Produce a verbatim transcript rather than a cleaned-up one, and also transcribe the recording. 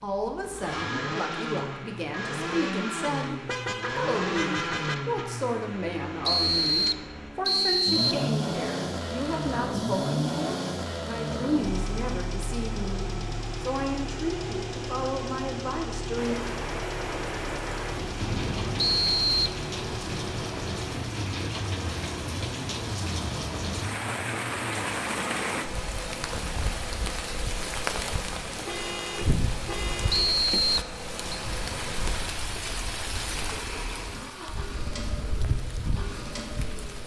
All of a sudden, Lucky Luck began to speak and said, "Hello, you. What sort of man are you? For since you came here, you have not spoken to me. My dreams never deceive me, so I entreat you to follow my advice during..."